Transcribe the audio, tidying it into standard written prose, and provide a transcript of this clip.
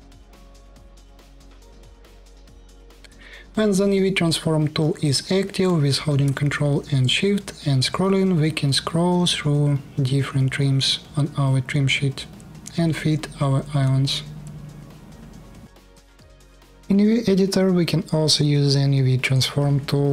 When the Nivy transform tool is active, with holding Ctrl and Shift and scrolling, we can scroll through different trims on our trim sheet and fit our islands. In Nivy editor we can also use the Nivy transform tool